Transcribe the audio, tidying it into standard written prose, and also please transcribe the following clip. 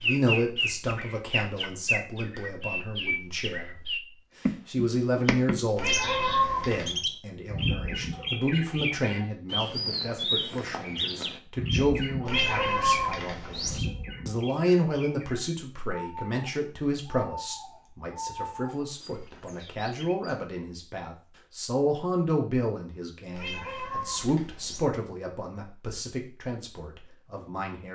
Lena lit the stump of a candle and sat limply upon her wooden chair. She was 11 years old, thin and ill-nourished. The booty from the train had melted the desperate bushrangers to jovial and happy skywalkers. As the lion, while in the pursuit of prey commensurate to his prowess, might set a frivolous foot upon a casual rabbit in his path, so Hondo Bill and his gang had swooped sportively upon the Pacific transport of Mynheer